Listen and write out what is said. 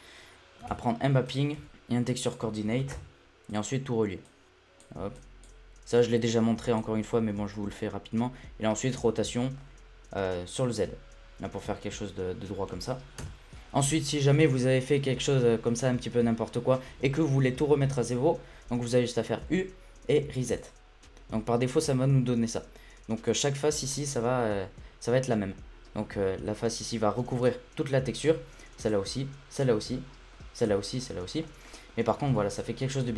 à prendre un mapping et un texture coordinate et ensuite tout relier. Hop. Ça je l'ai déjà montré encore une fois, mais bon, je vous le fais rapidement. Et là ensuite rotation sur le Z, là pour faire quelque chose de droit comme ça. Ensuite, si jamais vous avez fait quelque chose comme ça, un petit peu n'importe quoi, et que vous voulez tout remettre à 0, donc vous avez juste à faire U et reset. Donc par défaut, ça va nous donner ça. Donc chaque face ici, ça va être la même. Donc la face ici va recouvrir toute la texture, celle-là aussi, celle-là aussi, celle-là aussi, celle-là aussi. Mais par contre, voilà, ça fait quelque chose de